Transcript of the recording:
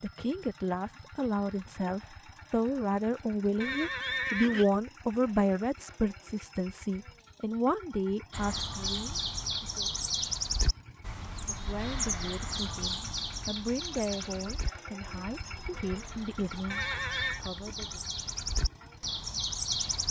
The king at last allowed himself, though rather unwillingly, to be won over by Red's persistency, and one day asked Green to go elsewhere in the wood for him, and bring their horn and hide to him in the evening, cover the door.